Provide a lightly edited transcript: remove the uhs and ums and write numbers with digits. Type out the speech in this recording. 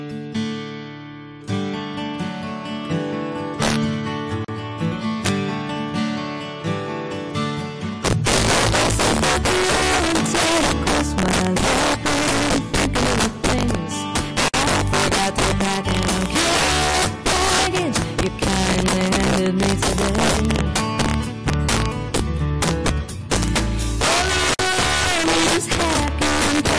(no speech)